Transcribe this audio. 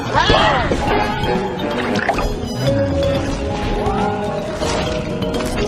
(no speech)